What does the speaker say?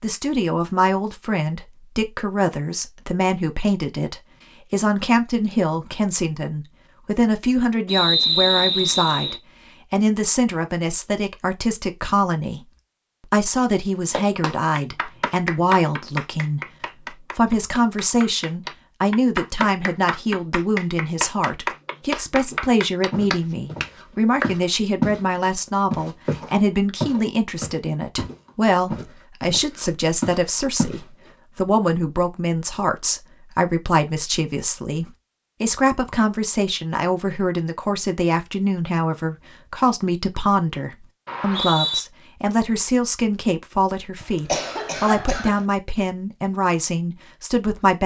The studio of my old friend, Dick Carruthers, the man who painted it, is on Campden Hill, Kensington, within a few hundred yards of where I reside, and in the centre of an aesthetic artistic colony. I saw that he was haggard-eyed and wild-looking. From his conversation, I knew that time had not healed the wound in his heart. He expressed pleasure at meeting me, remarking that she had read my last novel and had been keenly interested in it. "Well, I should suggest that of Circe, the woman who broke men's hearts," I replied mischievously. A scrap of conversation I overheard in the course of the afternoon, however, caused me to ponder. Gloves, and let her sealskin cape fall at her feet, while I put down my pen and, rising, stood with my